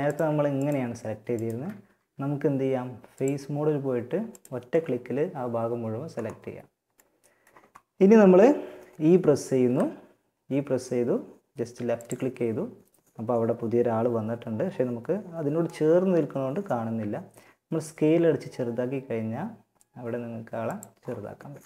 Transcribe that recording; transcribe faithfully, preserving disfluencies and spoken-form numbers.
നേരത്തെ നമ്മൾ ഇങ്ങനെയാണ് സെലക്ട് ചെയ്തിരുന്നത്. നമുക്ക് എന്ത് ചെയ്യാം, ഫേസ് മോഡിൽ പോയിട്ട് ഒറ്റ ക്ലിക്കിൽ ആ ഭാഗം മുഴുവൻ സെലക്ട് ചെയ്യാം. ഇനി നമ്മൾ ഈ പ്രസ് ചെയ്യുന്നു, ഈ പ്രസ് ചെയ്തു, ജസ്റ്റ് ലെഫ്റ്റ് ക്ലിക്ക് ചെയ്തു. അപ്പോൾ അവിടെ പുതിയൊരാൾ വന്നിട്ടുണ്ട്. പക്ഷേ നമുക്ക് അതിനോട് ചേർന്ന് നിൽക്കുന്നതുകൊണ്ട് കാണുന്നില്ല. നമ്മൾ സ്കെയിൽ അടിച്ച് ചെറുതാക്കി കഴിഞ്ഞാൽ അവിടെ നിങ്ങൾക്ക് ആളെ ചെറുതാക്കാൻ പറ്റും.